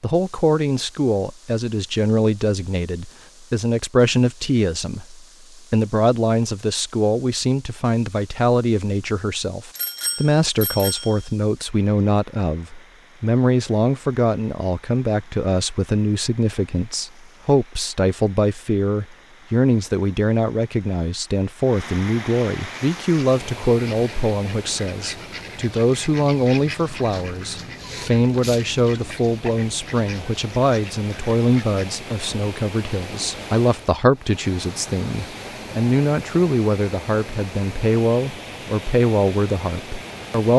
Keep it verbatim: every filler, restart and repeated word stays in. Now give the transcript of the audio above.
The whole courting school, as it is generally designated, is an expression of teaism. In the broad lines of this school, we seem to find the vitality of nature herself. The master calls forth notes we know not of. Memories long forgotten all come back to us with a new significance. Hopes stifled by fear, yearnings that we dare not recognize, stand forth in new glory. V Q loved to quote an old poem which says, "To those who long only for flowers, fain would I show the full-blown spring which abides in the toiling buds of snow-covered hills." I left the harp to choose its theme, and knew not truly whether the harp had been Peiwoh or Peiwoh were the harp. Our well